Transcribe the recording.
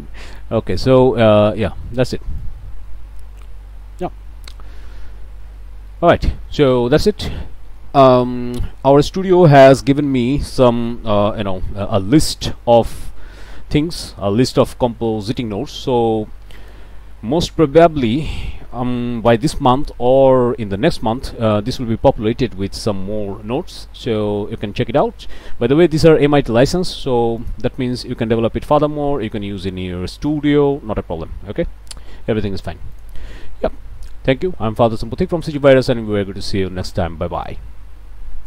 Okay, so yeah, that's it. Yeah. Alright, so that's it. Our studio has given me some a list of things, a list of compositing notes. So most probably by this month or in the next month, this will be populated with some more notes, so you can check it out. By the way, these are MIT license, so that means you can develop it furthermore, you can use in your studio, not a problem. Okay, everything is fine. Yep, thank you. I'm Father Samputhik from CG Virus, and we're going to see you next time. Bye bye.